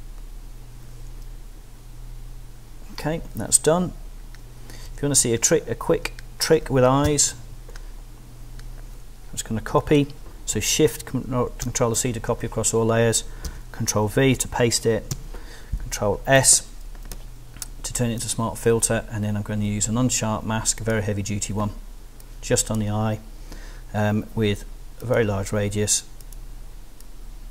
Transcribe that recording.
Okay, that's done. If you want to see a quick trick with eyes, I'm just going to copy. So Shift, Control C to copy across all layers, Control V to paste it, Control S to turn it into Smart Filter, and then I'm going to use an unsharp mask, a very heavy duty one, just on the eye, with a very large radius,